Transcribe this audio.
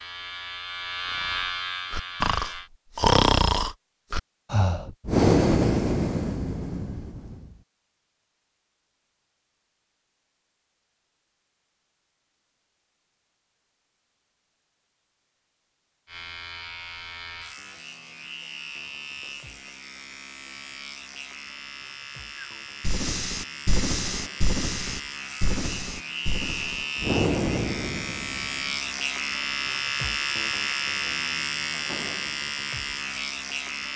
(no speech)